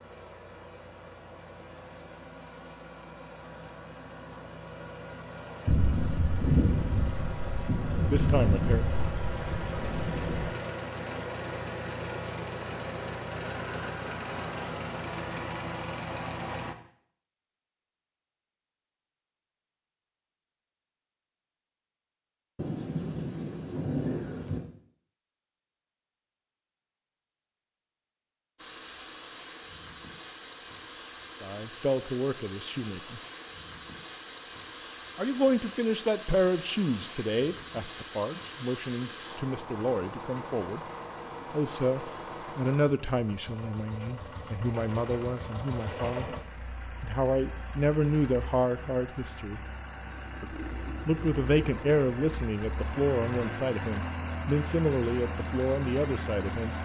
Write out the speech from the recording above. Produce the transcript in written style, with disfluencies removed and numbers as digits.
This time right there. I fell to work at his shoemaking. "Are you going to finish that pair of shoes today?" asked Defarge, motioning to Mr. Lorry to come forward. "Oh, sir, at another time you shall know my name, and who my mother was, and who my father, and how I never knew their hard history." Looked with a vacant air of listening at the floor on one side of him, then similarly at the floor on the other side of him.